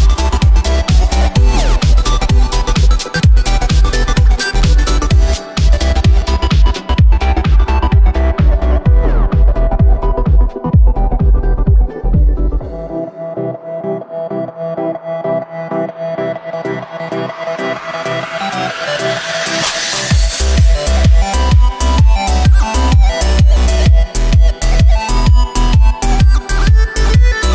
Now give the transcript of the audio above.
(no speech)